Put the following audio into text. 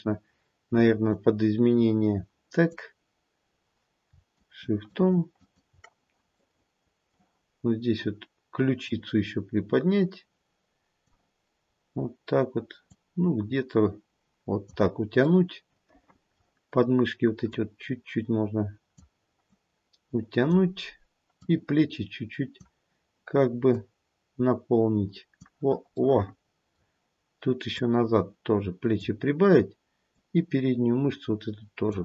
наверное, под изменение тег. Шрифтом. Вот здесь вот ключицу еще приподнять. Вот так вот. Ну, где-то вот так утянуть. Подмышки вот эти вот чуть-чуть можно утянуть. И плечи чуть-чуть как бы наполнить. О! Тут еще назад тоже плечи прибавить. И переднюю мышцу вот эту тоже